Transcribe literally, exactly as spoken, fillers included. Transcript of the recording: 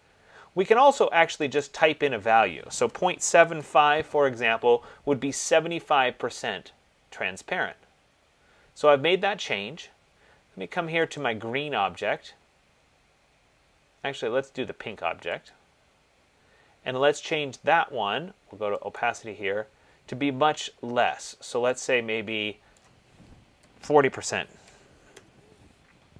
We can also actually just type in a value. So zero point seven five, for example, would be seventy-five percent transparent. So I've made that change. Let me come here to my green object. Actually, let's do the pink object. And let's change that one, we'll go to opacity here, to be much less. So let's say maybe forty percent.